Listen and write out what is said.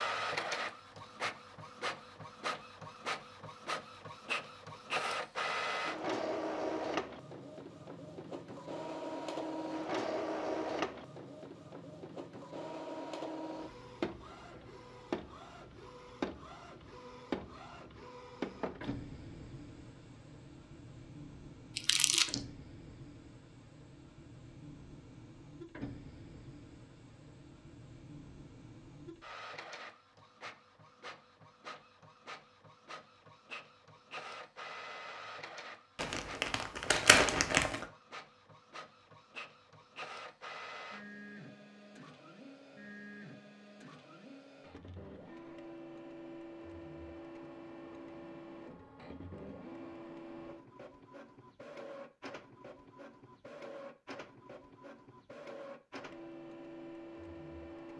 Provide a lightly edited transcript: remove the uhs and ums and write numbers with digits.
(no speech)